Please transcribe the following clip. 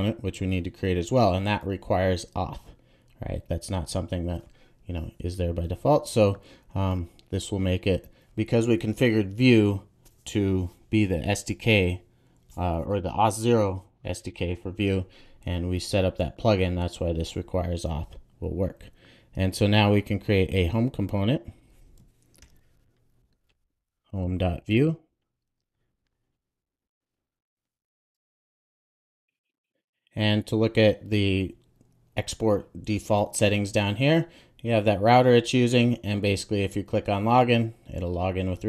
which we need to create as well, and that requires auth, right? That's not something that, you know, is there by default. So this will make it, because we configured Vue to be the SDK or the Auth0 SDK for Vue, and we set up that plugin, that's why this requires auth will work. And so now we can create a home component, home.vue, and to look at the export default settings down here, you have that router it's using, and basically if you click on login, it'll log in with